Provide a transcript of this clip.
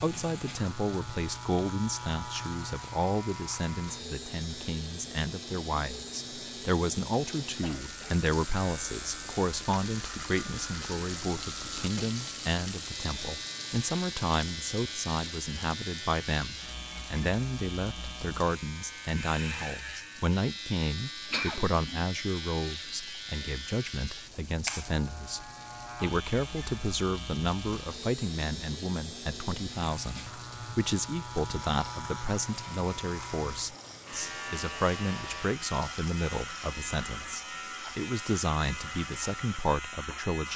Outside the temple were placed golden statues of all the descendants of the 10 kings and of their wives. There was an altar too, and there were palaces, corresponding to the greatness and glory both of the kingdom and of the temple. In summer time the south side was inhabited by them, and then they left their gardens and dining halls. When night came, they put on azure robes, and gave judgment against offenders. They were careful to preserve the number of fighting men and women at 20,000, which is equal to that of the present military force. This is a fragment which breaks off in the middle of a sentence. It was designed to be the second part of a trilogy.